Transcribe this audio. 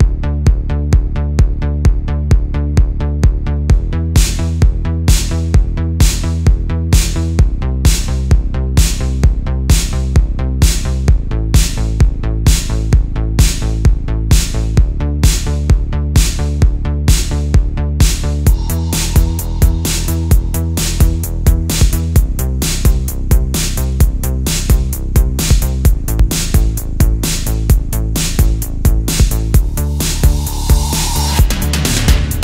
(no speech)